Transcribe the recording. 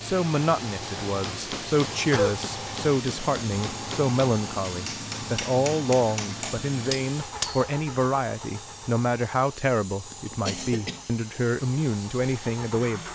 So monotonous it was, so cheerless, so disheartening, so melancholy, that all longed, but in vain, for any variety, no matter how terrible it might be, rendered her immune to anything in the way of